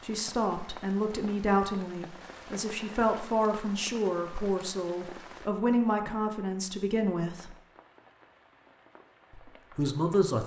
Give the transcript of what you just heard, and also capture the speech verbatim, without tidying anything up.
She stopped and looked at me doubtingly, as if she felt far from sure, poor soul, of winning my confidence to begin with. "Whose mother's I